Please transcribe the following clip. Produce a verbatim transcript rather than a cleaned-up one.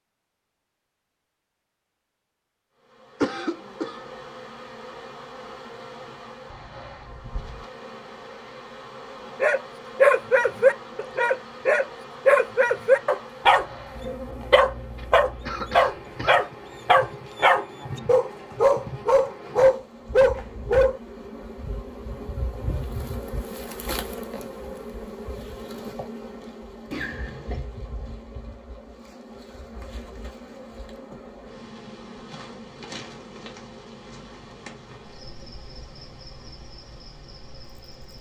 (no speech)